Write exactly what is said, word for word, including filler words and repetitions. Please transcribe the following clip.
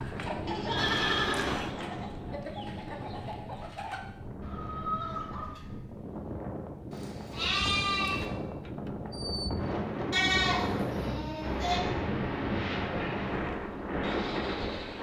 (no speech)